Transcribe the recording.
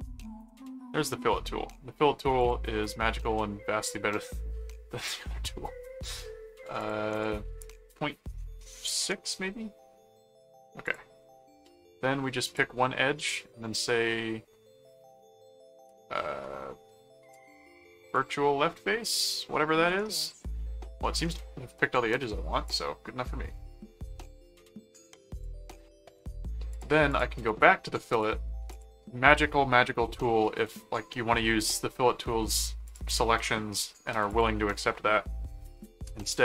There's the fillet tool. The fillet tool is magical and vastly better than the other tool. 0.6 maybe? Okay. Then we just pick one edge and then say virtual left face, whatever that is. Well, it seems to have picked all the edges I want, so good enough for me. Then I can go back to the fillet. Magical tool if like you want to use the fillet tool's selections and are willing to accept that instead.